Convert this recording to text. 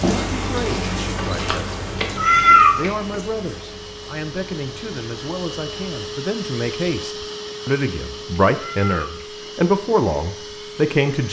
Great, she cried desperately. They are my brothers. I am beckoning to them as well as I can for them to make haste. It again, bright and earned, and before long they came to